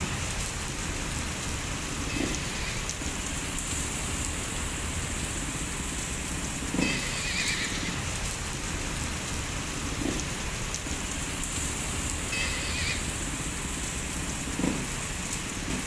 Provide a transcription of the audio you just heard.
(no speech)